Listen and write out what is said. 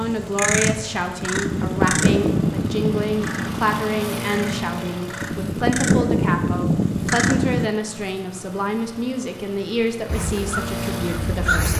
A glorious shouting, a rapping, a jingling, a clattering, and a shouting, with plentiful da capo, pleasanter than a strain of sublimest music in the ears that receive such a tribute for the first